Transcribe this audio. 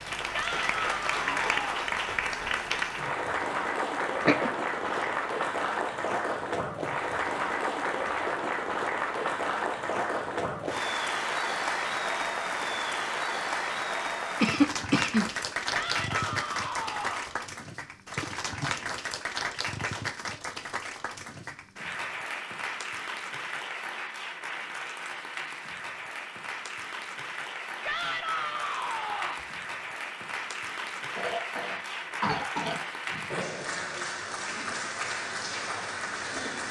(no speech)